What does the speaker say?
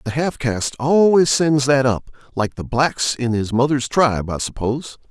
The half-caste always sends that up, like the blacks in his mother's tribe, I suppose.